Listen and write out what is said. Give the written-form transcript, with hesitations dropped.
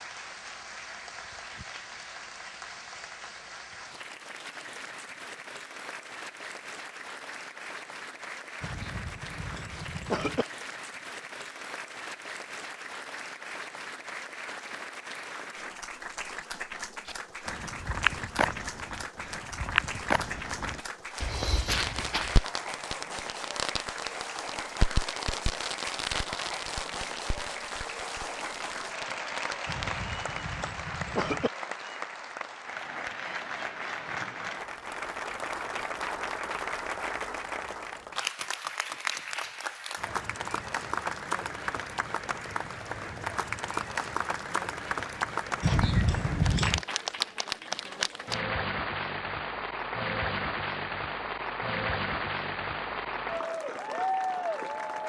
(no speech)